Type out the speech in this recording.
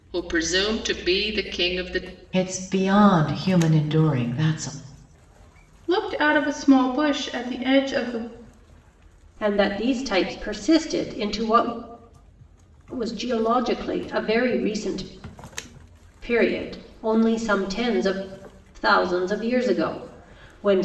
who presume to be the king of the... It's beyond human enduring, that's all. Looked out of a small bush at the edge of the... And that these types persisted into what was geologically a very recent period, only some tens of thousands of years ago, when